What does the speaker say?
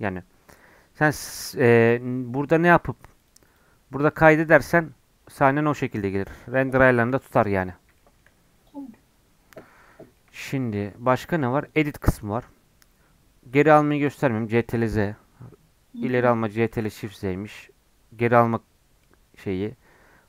Yani sen burada ne yapıp burada kaydedersen sahnen o şekilde gelir. Render ayarlarında tutar yani. Şimdi başka ne var? Edit kısmı var. Geri almayı göstermeyeyim. CTRL Z. İleri alma CTRL Shift Z'ymiş. Geri alma şeyi.